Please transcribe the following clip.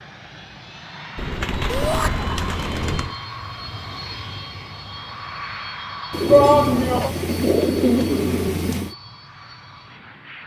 What?